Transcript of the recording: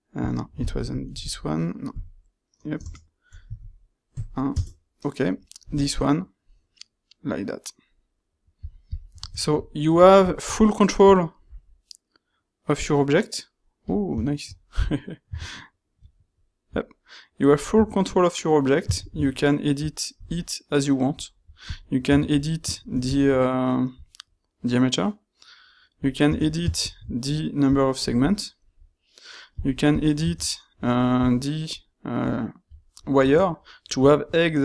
Non, it wasn't this one. No. Yep. Okay, this one, like that. So you have full control of your object. Oh, nice. Yep. You have full control of your object. You can edit it as you want. You can edit the diameter. You can edit the number of segments. You can edit the wire to have